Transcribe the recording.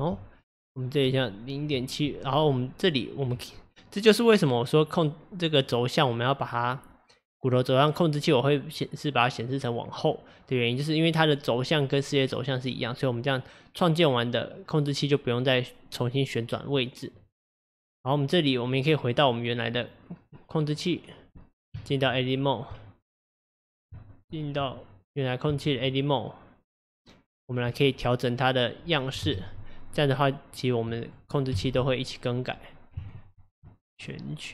哦，我们这里像 0.7， 然后我们这里这就是为什么我说这个轴向我们要把它骨头轴向控制器我会把它显示成往后的原因，就是因为它的轴向跟视野轴向是一样，所以我们这样创建完的控制器就不用再重新旋转位置。然后我们这里我们也可以回到我们原来的控制器，进到 Edit Mode， 进到原来控制器的 Edit Mode， 我们来可以调整它的样式。这样的话，其实我们控制器都会一起更改。选取